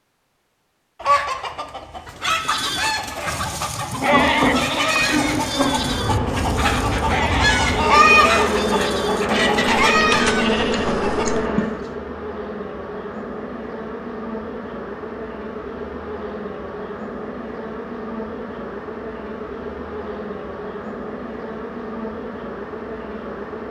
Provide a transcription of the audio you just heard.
(no speech)